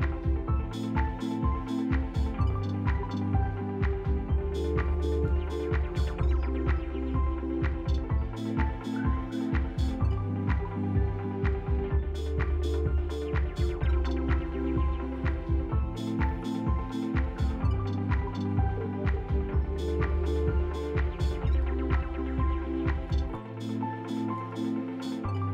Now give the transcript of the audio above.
(no speech)